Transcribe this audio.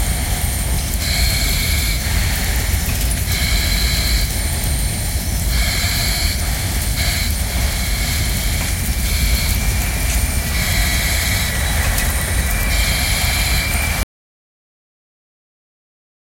(no speech)